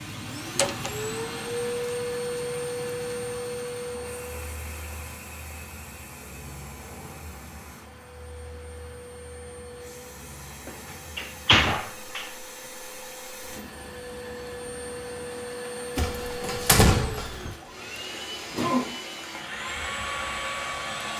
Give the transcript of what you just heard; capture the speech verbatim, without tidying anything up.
(no speech)